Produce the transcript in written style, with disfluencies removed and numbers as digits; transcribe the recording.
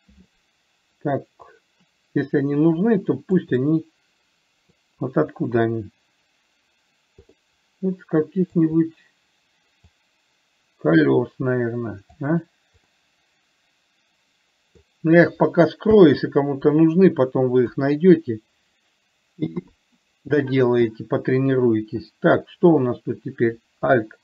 Так, если они нужны, то пусть они... Вот откуда они? Вот с каких-нибудь колес, наверное. А? Но я их пока скрою, если кому-то нужны, потом вы их найдете и доделаете, потренируетесь. Так, что у нас тут теперь? Альт